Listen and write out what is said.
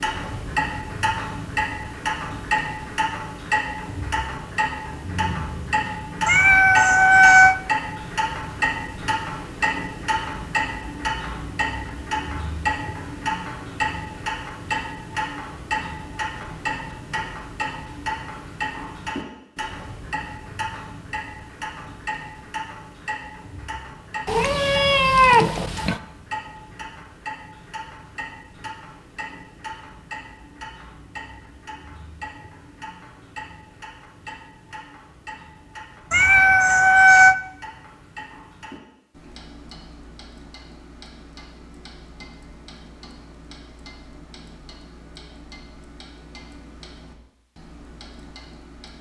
(no speech)